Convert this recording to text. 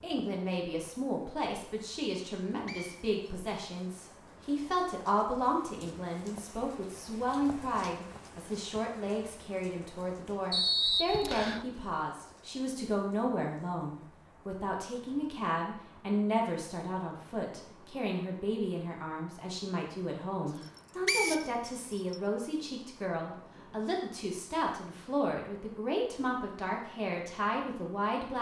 England may be a small place, but she has tremendous big possessions. He felt it all belonged to England and spoke with swelling pride as his short legs carried him toward the door. There again he paused. She was to go nowhere alone, without taking a cab, and never start out on foot, carrying her baby in her arms as she might do at home. Hansa looked out to see a rosy-cheeked girl, a little too stout and florid, with a great mop of dark hair tied with a wide black